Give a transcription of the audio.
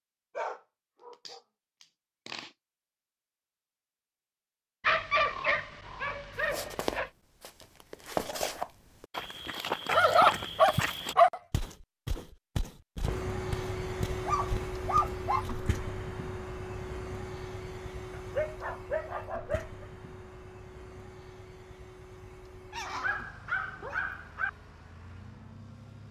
(no speech)